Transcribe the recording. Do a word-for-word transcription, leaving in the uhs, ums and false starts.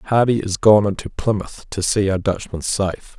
Hardy is gone into Plymouth to see our Dutchman safe.